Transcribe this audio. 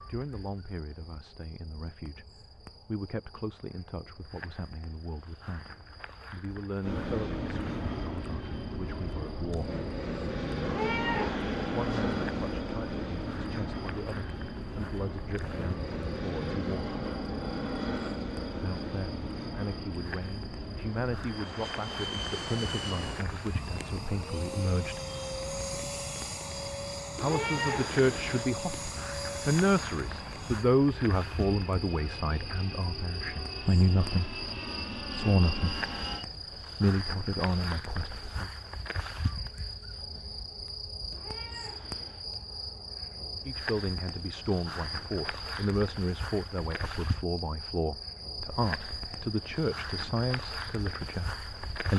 During the long period of our stay in the refuge, we were kept closely in touch with what was happening in the world without, and we were learning thoroughly with which we were at war. One hand was clutched tightly into his chest while the other, and blood dripped down from the floor as he walked. Out there, anarchy would reign, and humanity would drop backward into the primitive life out of which it had so painfully emerged. Palaces of the church should be hospitals and nurseries for those who have fallen by the wayside and are perishing. I knew nothing, saw nothing, merely trotted on in my quest for hope. Each building had to be stormed like a fort, and the mercenaries fought their way upward floor by floor, to art, to the church, to science, to literature, and